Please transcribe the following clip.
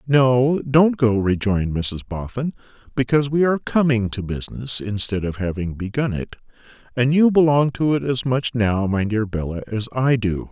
"No, don't go," rejoined Mrs. Boffin, "because we are coming to business instead of having begun it. And you belong to it as much now, my dear Bella, as I do.